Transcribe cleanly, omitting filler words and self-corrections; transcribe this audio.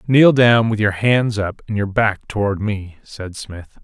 "Kneel down with your hands up and your back toward me," said Smith.